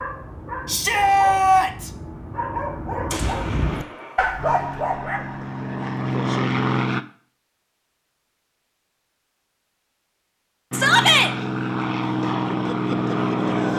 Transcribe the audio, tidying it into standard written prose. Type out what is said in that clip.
Shit! Stop it!